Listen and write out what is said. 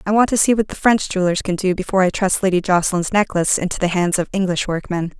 I want to see what the French jewelers can do before I trust Lady Jocelyn's necklace into the hands of English workmen.